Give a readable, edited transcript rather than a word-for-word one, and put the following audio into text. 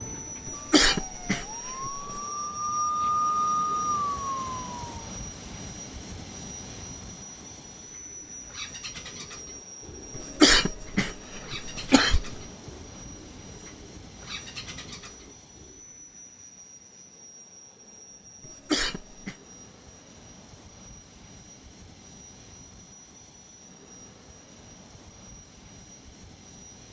(no speech)